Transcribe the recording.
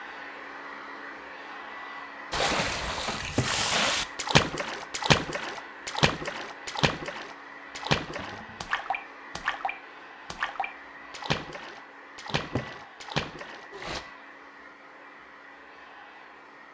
(no speech)